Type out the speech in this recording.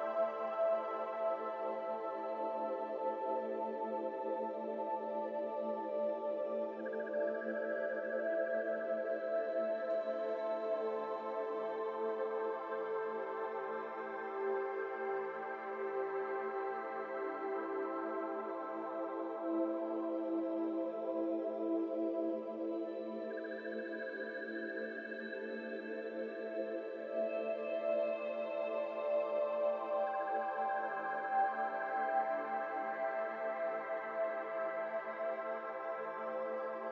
(no speech)